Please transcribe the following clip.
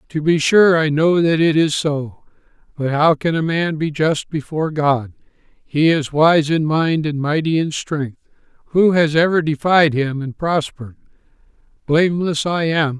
To be sure, I know that it is so. But how can a man be just before God? He is wise in mind and mighty in strength. Who has ever defied him and prospered? Blameless I am,